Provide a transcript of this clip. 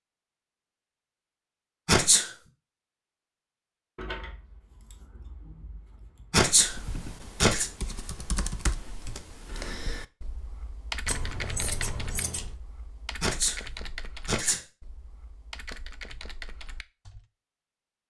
(no speech)